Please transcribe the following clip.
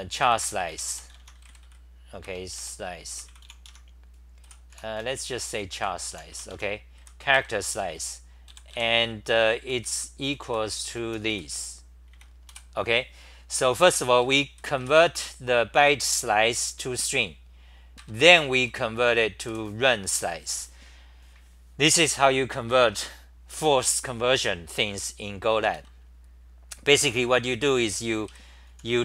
chart slice. Okay, slice. Let's just say chart slice. Okay, character slice, and it's equals to this. Okay, so first of all, we convert the byte slice to string, then we convert it to run slice. This is how you convert forced conversion things in Golang. Basically, what you do is you